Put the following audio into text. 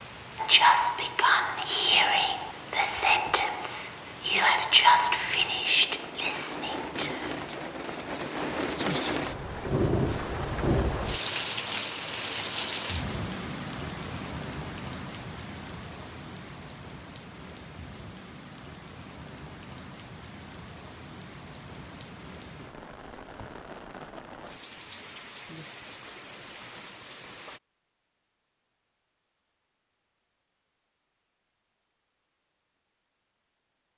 just begun hearing the sentence you have just finished listening to.